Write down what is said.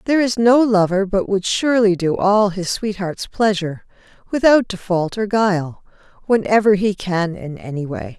There is no lover but would surely do all his sweetheart's pleasure, without default or guile, whenever he can in any way.